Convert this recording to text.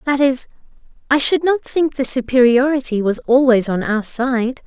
That is, I should not think the superiority was always on our side.